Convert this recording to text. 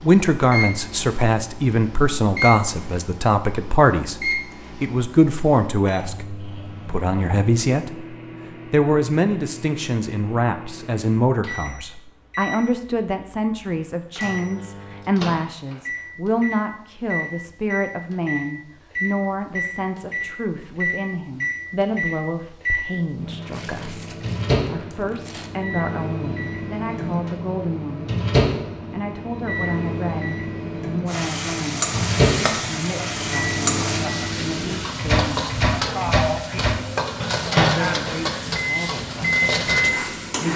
Winter garments surpassed even personal gossip as the topic at parties. It was good form to ask, "Put on your heavies yet?" There were as many distinctions in wraps as in motor cars. I understood that centuries of chains and lashes will not kill the spirit of man, nor the sense of truth within him. Then a blow of pain struck us, our first and our only. Then I called the Golden One, and I told her what I had read and what I had learned. In the midst of that night, in the deep stillness, the